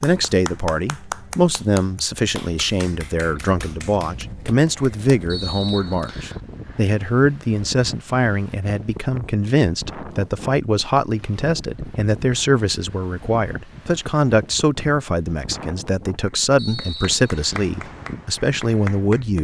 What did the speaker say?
The next day the party, most of them sufficiently ashamed of their drunken debauch, commenced with vigor the homeward march. They had heard the incessant firing and had become convinced that the fight was hotly contested and that their services were required. Such conduct so terrified the Mexicans that they took sudden and precipitous leave, especially when the wood used